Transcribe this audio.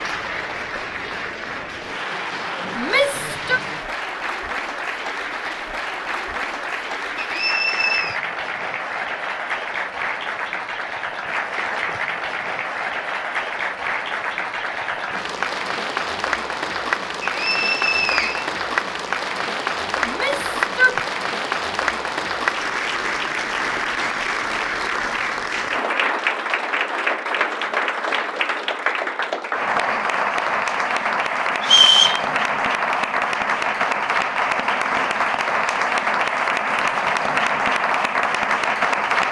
(no speech)